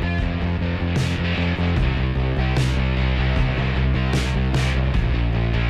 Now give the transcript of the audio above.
(no speech)